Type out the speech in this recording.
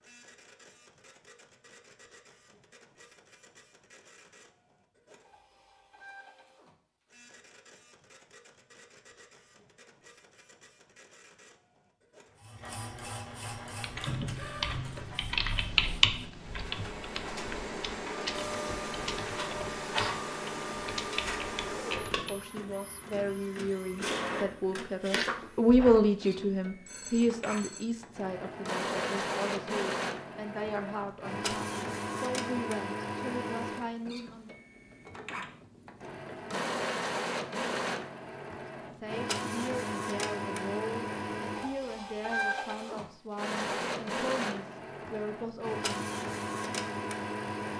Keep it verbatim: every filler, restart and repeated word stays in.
He was very weary, said Woolpepper. We will lead you to him. He is on the east side of the mountain with all the hills, and they are hard on the mountain. So we went till it was high noon on the safe here and there the road, and here and there the sound of swans and ponies where it was open.